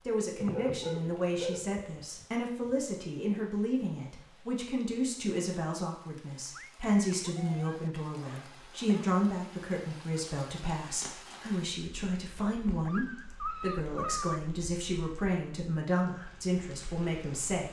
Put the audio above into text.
There was a conviction in the way she said this, and a felicity in her believing it, which conduced to Isabel's awkwardness. Pansy stood in the open doorway. She had drawn back the curtain for Isabel to pass. "I wish you would try to find one," the girl exclaimed, as if she were praying to the Madonna. Its interest will make him say.